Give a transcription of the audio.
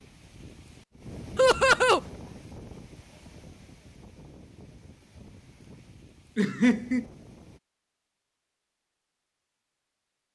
(no speech)